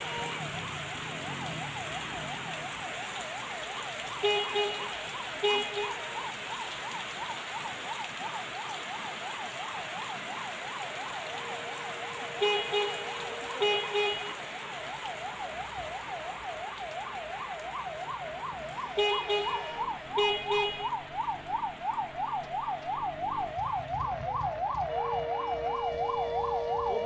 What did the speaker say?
(no speech)